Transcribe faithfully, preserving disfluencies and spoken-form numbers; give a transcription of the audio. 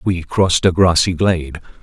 We crossed a grassy glade,